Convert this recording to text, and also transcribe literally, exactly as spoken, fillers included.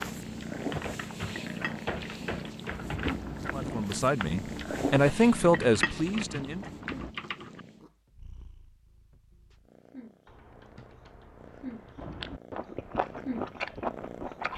Platform beside me, and I think felt as pleased and in.